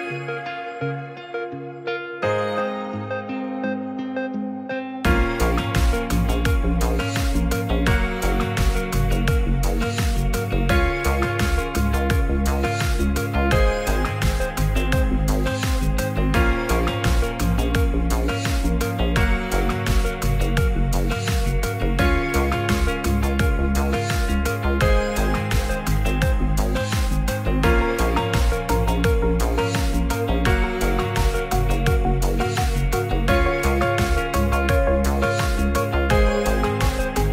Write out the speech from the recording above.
(no speech)